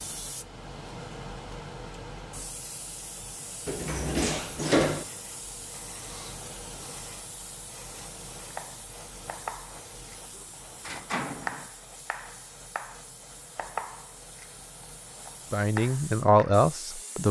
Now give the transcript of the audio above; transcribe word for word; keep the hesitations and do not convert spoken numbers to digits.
Binding and all else.